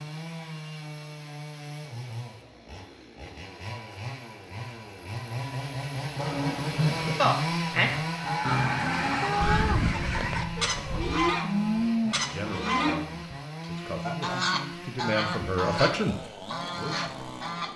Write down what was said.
Thank you, ma'am, for her affection.